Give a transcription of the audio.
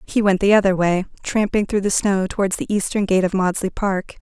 He went the other way, tramping through the snow towards the eastern gate of Maudsley Park.